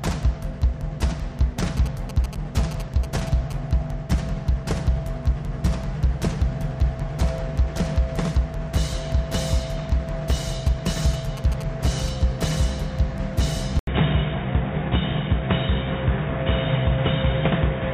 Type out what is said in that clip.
(no speech)